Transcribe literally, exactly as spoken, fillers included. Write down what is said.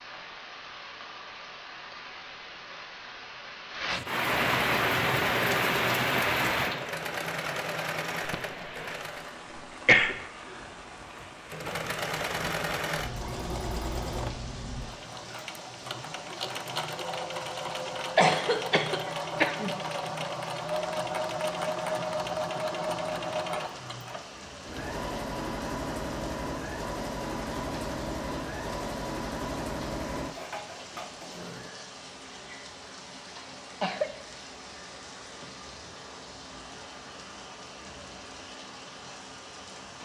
(no speech)